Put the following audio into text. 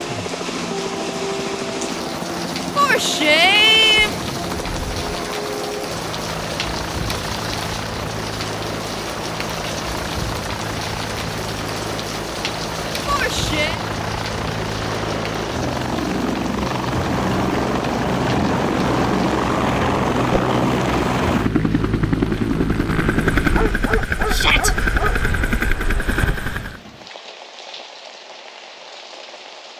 For shame! For shame! Shit!